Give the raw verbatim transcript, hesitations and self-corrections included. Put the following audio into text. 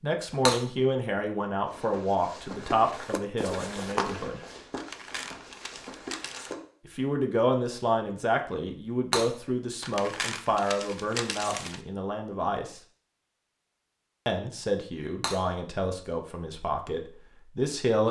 Next morning, Hugh and Harry went out for a walk to the top of a hill in the neighborhood. If you were to go in this line exactly, you would go through the smoke and fire of a burning mountain in a land of ice. And, said Hugh, drawing a telescope from his pocket, this hill